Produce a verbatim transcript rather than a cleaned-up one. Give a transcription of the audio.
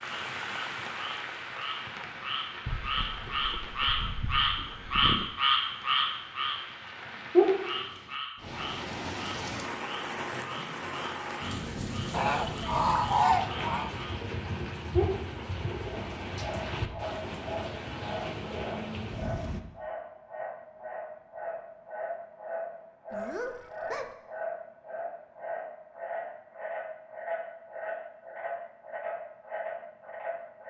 (no speech)